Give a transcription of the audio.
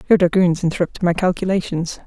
Hirda Goons interrupted my calculations.